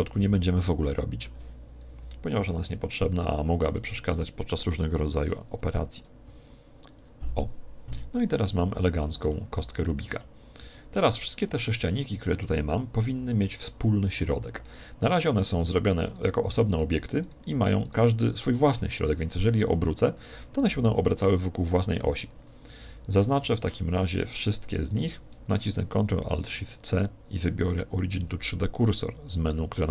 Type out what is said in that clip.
nie będziemy w ogóle robić, ponieważ ona jest niepotrzebna, a mogłaby przeszkadzać podczas różnego rodzaju operacji. O, no i teraz mam elegancką kostkę Rubika. Teraz wszystkie te sześcianiki, które tutaj mam, powinny mieć wspólny środek. Na razie one są zrobione jako osobne obiekty i mają każdy swój własny środek, więc jeżeli je obrócę, to one się będą obracały wokół własnej osi. Zaznaczę w takim razie wszystkie z nich, nacisnę Ctrl-Alt-Shift-C i wybiorę Origin to 3D Cursor z menu, które